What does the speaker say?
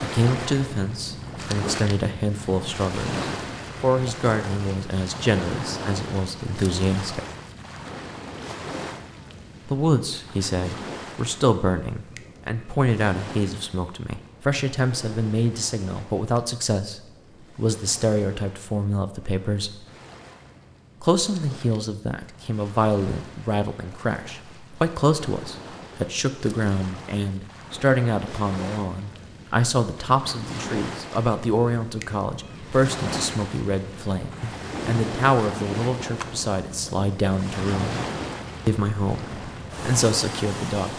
He came up to the fence and extended a handful of strawberries, for his garden was as generous as it was enthusiastic. The woods, he said, were still burning, and pointed out a haze of smoke to me. Fresh attempts had been made to signal, but without success, was the stereotyped formula of the papers. Close on the heels of that came a violent rattling crash, quite close to us, that shook the ground, and, starting out upon the lawn, I saw the tops of the trees about the Oriental College burst into smoky red flame, and the tower of the little church beside it slide down into ruin. I leave my home, and so secured the dog